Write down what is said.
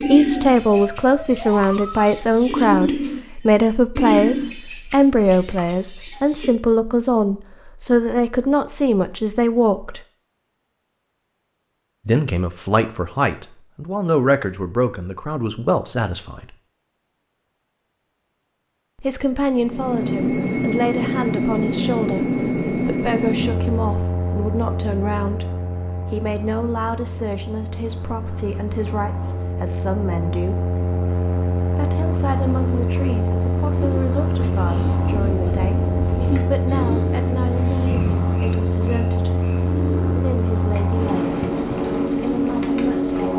Each table was closely surrounded by its own crowd, made up of players, embryo players, and simple lookers-on, so that they could not see much as they walked. Then came a flight for height, and while no records were broken, the crowd was well satisfied. His companion followed him and laid a hand upon his shoulder, but Burgo shook him off and would not turn round. He made no loud assertion as to his property and his rights, as some men do. That hillside among the trees is a popular resort of Bath during the day, but now, at 9 in the evening, it was deserted. Within his lazy life, in a manner much less